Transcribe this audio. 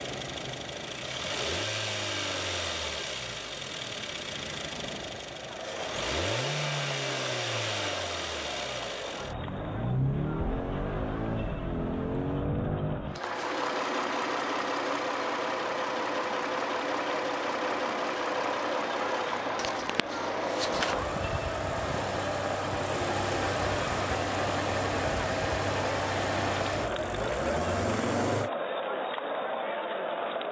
(no speech)